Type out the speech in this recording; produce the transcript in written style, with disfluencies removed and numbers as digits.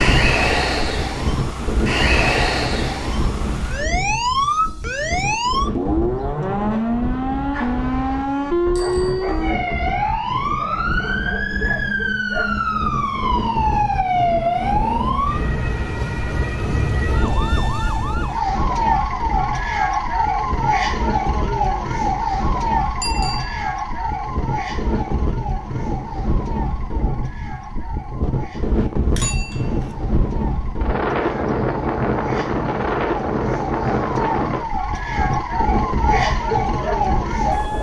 (no speech)